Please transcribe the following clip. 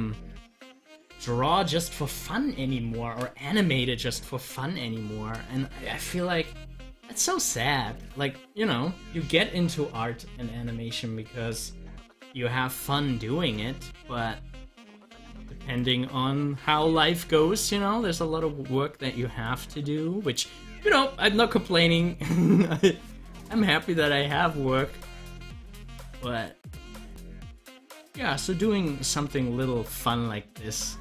draw just for fun anymore, or animate it just for fun anymore, and I feel like that's so sad. Like, you know, you get into art and animation because you have fun doing it, but depending on how life goes, you know, there's a lot of work that you have to do, which, you know, I'm not complaining. I'm happy that I have work, but yeah, so doing something little fun like this